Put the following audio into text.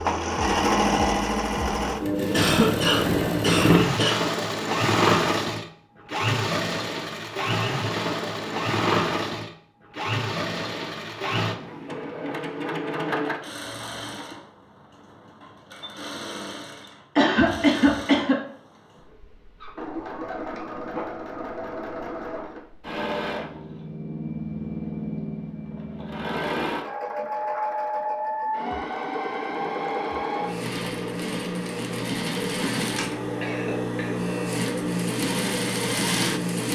(no speech)